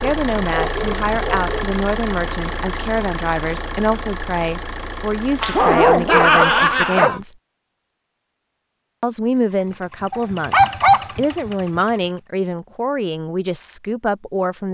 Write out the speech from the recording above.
They're the nomads who hire out to the northern merchants as caravan drivers and also prey, or used to prey on the caravans as brigands. As we move in for a couple of months, it isn't really mining or even quarrying, we just scoop up ore from